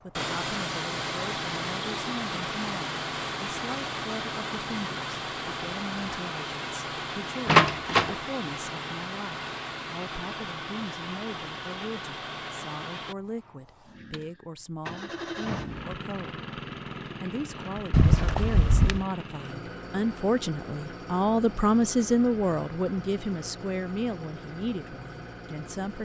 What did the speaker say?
With the dropping of the little thread and whenever something came off, a slight flutter of the fingers began my intelligence. The joy, the fullness of my life, all palpable things are mobile or rigid, solid or liquid, big or small, warm or cold. And these qualities are variously modified. Unfortunately, all the promises in the world wouldn't give him a square meal when he needed one, and some